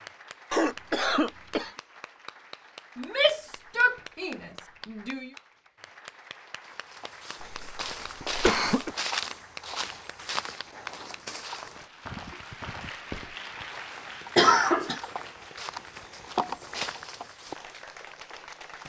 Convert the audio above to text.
Mr. Penis, do you...